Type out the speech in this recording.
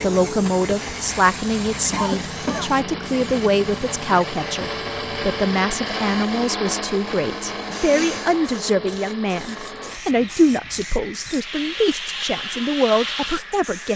The locomotive, slackening its speed, tried to clear the way with its cowcatcher, but the mass of animals was too great. "Very undeserving young man, and I do not suppose there's the least chance in the world of her ever getting